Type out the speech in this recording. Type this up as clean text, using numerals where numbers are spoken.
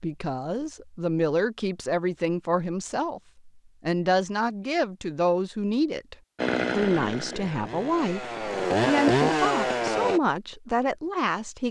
because the miller keeps everything for himself and does not give to those who need it. It was nice to have a wife, and he thought so much that at last he